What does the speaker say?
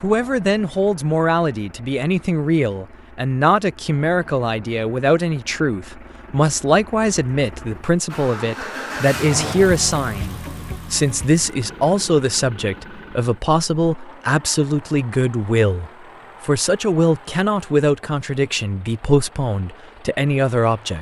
Whoever then holds morality to be anything real, and not a chimerical idea without any truth, must likewise admit the principle of it that is here assigned, since this is also the subject of a possible absolutely good will. For such a will cannot without contradiction be postponed to any other object.